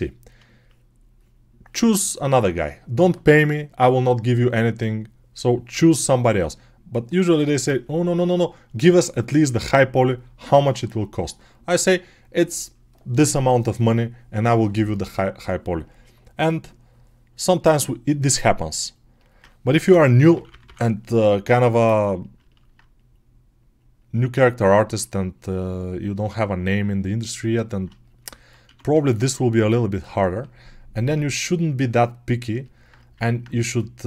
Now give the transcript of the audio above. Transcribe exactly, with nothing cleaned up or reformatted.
See. Choose another guy. Don't pay me. I will not give you anything. So choose somebody else. But usually they say, oh, no, no, no, no. Give us at least the high poly, how much it will cost. I say, it's this amount of money and I will give you the high, high poly. And sometimes we, it, this happens. But if you are new and uh, kind of a new character artist and uh, you don't have a name in the industry yet, then probably this will be a little bit harder. And then you shouldn't be that picky and you should